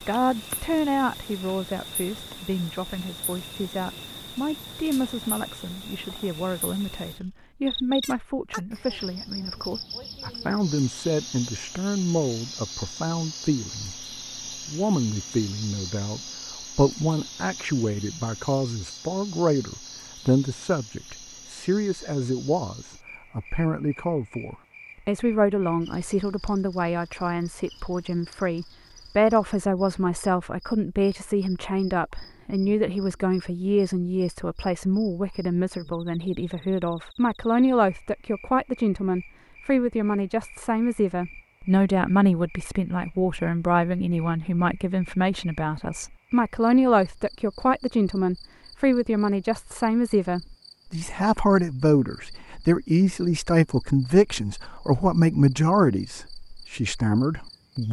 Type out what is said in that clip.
"Guards, turn out!" he roars out first, then dropping his voice says out, "My dear Mrs. Mullockson," you should hear Warrigal imitate him, "you have made my fortune, officially, I mean, of course." I found them set in the stern mould of profound feeling, womanly feeling, no doubt, but one actuated by causes far greater than the subject, serious as it was, apparently called for. As we rode along, I settled upon the way I'd try and set poor Jim free. Bad off as I was myself, I couldn't bear to see him chained up, and knew that he was going for years and years to a place more wicked and miserable than he'd ever heard of. "My colonial oath, Dick, you're quite the gentleman. Free with your money just the same as ever." No doubt money would be spent like water in bribing anyone who might give information about us. "My colonial oath, Dick, you're quite the gentleman. Free with your money just the same as ever." These half-hearted voters, their easily stifled convictions, are what make majorities, she stammered.